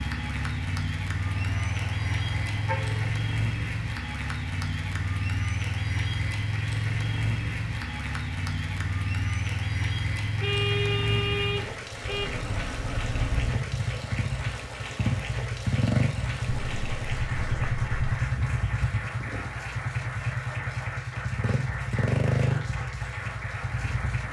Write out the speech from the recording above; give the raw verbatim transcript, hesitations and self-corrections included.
(no speech)